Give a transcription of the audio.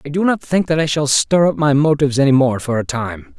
I do not think that I shall stir up my motives any more for a time.